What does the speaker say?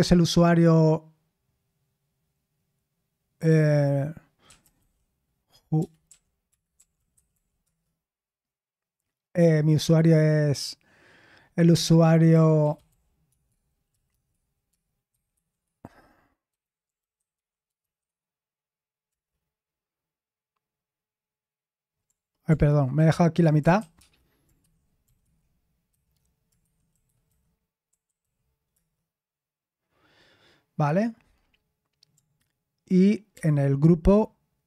es el usuario mi usuario es el usuario perdón, me he dejado aquí la mitad. Vale. Y en el grupo